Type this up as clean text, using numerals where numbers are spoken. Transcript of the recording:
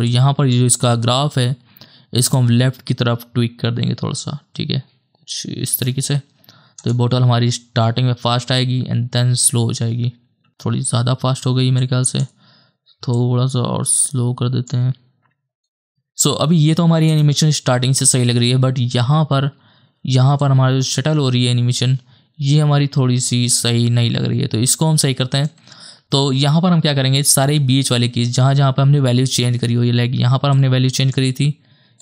और यहाँ पर जो इसका ग्राफ है इसको हम लेफ़्ट की तरफ ट्विक कर देंगे थोड़ा सा, ठीक है, कुछ इस तरीके से। तो ये बॉटल हमारी स्टार्टिंग में फास्ट आएगी एंड देन स्लो हो जाएगी। थोड़ी ज़्यादा फास्ट हो गई मेरे ख्याल से, थोड़ा सा और स्लो कर देते हैं। सो अभी ये तो हमारी एनिमेशन स्टार्टिंग से सही लग रही है, बट यहाँ पर हमारी जो शटल हो रही है एनिमेशन, ये हमारी थोड़ी सी सही नहीं लग रही है। तो इसको हम सही करते हैं। तो यहाँ पर हम क्या करेंगे, सारे बीच वाले केस जहाँ पर हमने वैल्यू चेंज करी हुई है, लाइक यहाँ पर हमने वैल्यू चेंज करी थी,